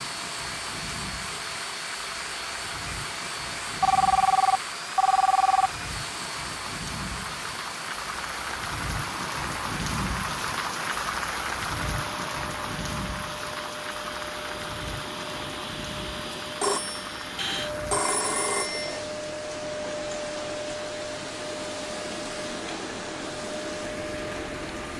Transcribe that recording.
(no speech)